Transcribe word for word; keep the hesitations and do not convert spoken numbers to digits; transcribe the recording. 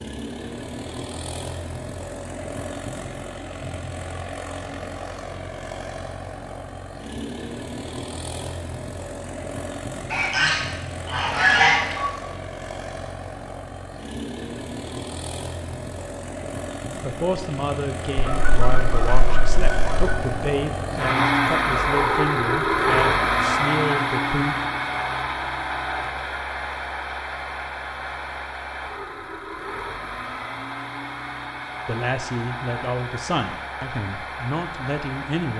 Force the mother again while the watch slept, took the babe and cut his little finger and smeared the poop. The lassie let out the son, and not letting anyone